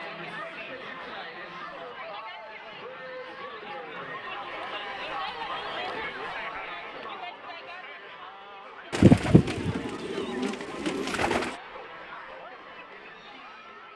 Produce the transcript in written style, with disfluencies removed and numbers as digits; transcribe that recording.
(no speech)